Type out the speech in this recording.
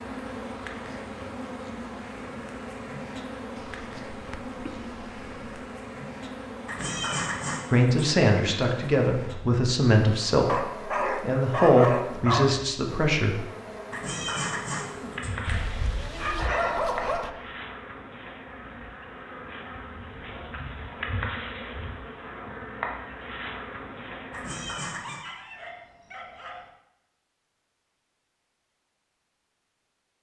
Grains of sand are stuck together with a cement of silk, and the hull resists the pressure.